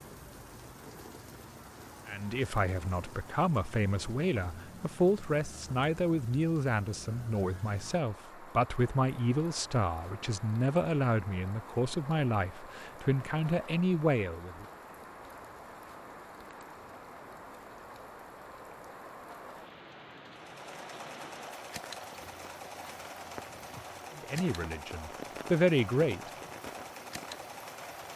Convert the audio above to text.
And if I have not become a famous whaler, the fault rests neither with Niels Anderson nor with myself, but with my evil star, which has never allowed me in the course of my life to encounter any whale with it. Any religion, the very great,